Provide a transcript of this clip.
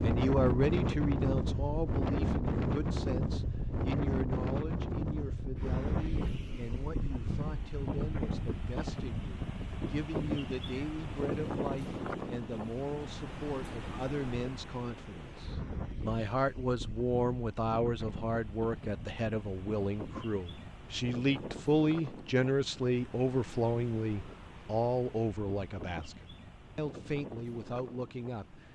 and you are ready to renounce all belief in your good sense, in your knowledge, in your fidelity, and what you thought till then was the best in you, giving you the daily bread of life and the moral support of other men's confidence. My heart was warm with hours of hard work at the head of a willing crew. She leaked fully, generously, overflowingly, all over like a basket. I smiled faintly without looking up,